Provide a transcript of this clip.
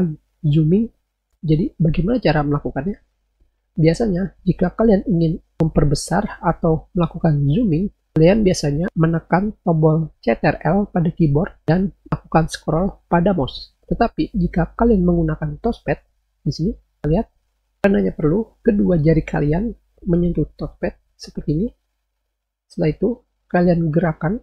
zooming. Jadi bagaimana cara melakukannya? Biasanya jika kalian ingin memperbesar atau melakukan zooming, kalian biasanya menekan tombol Ctrl pada keyboard dan lakukan scroll pada mouse. Tetapi jika kalian menggunakan touchpad, di sini lihat, kalian hanya perlu kedua jari kalian menyentuh touchpad seperti ini. Setelah itu kalian gerakkan